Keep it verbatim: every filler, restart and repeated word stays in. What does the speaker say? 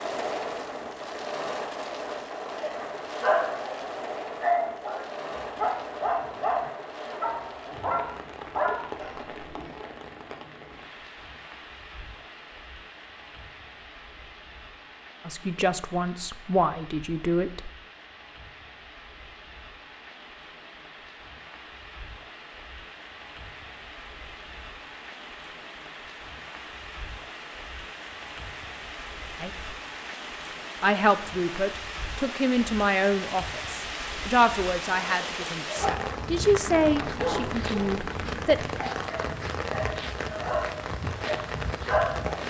Ask you just once, why did you do it? I helped Rupert, took him into my own office, but afterwards I had to get him sacked. Did you say, she continued, that